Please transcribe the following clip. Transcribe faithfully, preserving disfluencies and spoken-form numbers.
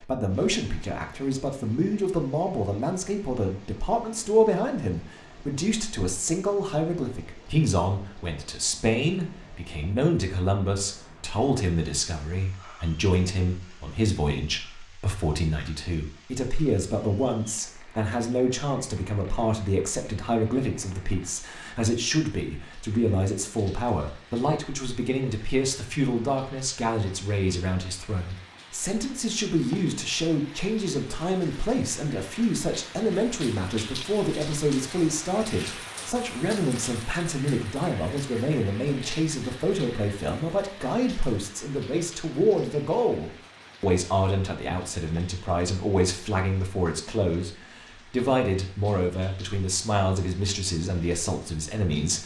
But the motion picture actor is but the mood of the mob or the landscape or the department store behind him, reduced to a single hieroglyphic. Pinzon went to Spain, became known to Columbus, told him the discovery, and joined him on his voyage of fourteen ninety-two. It appears but the once, and has no chance to become a part of the accepted hieroglyphics of the piece, as it should be, to realize its full power. The light which was beginning to pierce the feudal darkness gathered its rays around his throne. Sentences should be used to show changes of time and place, and a few such elementary matters before the episode is fully started. Such remnants of pantomimic dialogue as remain in the main chase of the photoplay film are but guideposts in the race toward the goal. Always ardent at the outset of an enterprise and always flagging before its close, divided, moreover, between the smiles of his mistresses and the assaults of his enemies,